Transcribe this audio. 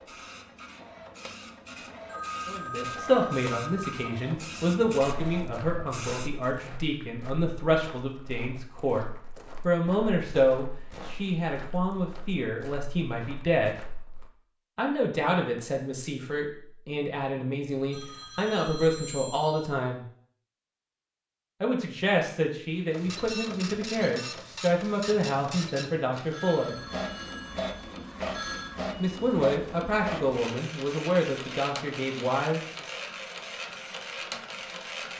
In the midst of made on this occasion was the welcoming of her uncle the Archdeacon on the threshold of Dane's Court. For a moment or so she had a qualm of fear lest he might be dead. "I've no doubt of it," said Miss Seyffert, and added amazingly, "I'm out for birth control all the time." "I would suggest," said she, "that we put him into the carriage, drive him up to the house, and send for Dr. Fuller." Miss Winwood, a practical woman, was aware that the doctor gave wise